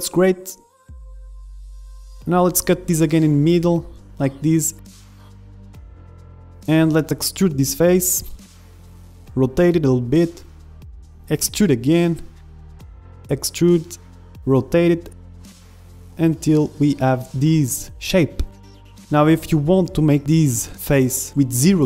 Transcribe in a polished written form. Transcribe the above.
It's great. Now let's cut this again in the middle, like this. And let's extrude this face. Rotate it a little bit. Extrude again. Extrude. Rotate it. Until we have this shape. Now if you want to make this face with 0